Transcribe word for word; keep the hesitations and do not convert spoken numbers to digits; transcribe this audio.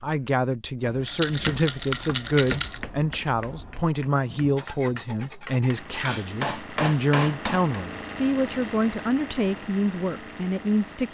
I gathered together certain certificates of goods and chattels, pointed my heel towards him and his cabbages, and journeyed townward. See, what you're going to undertake means work, and it means sticking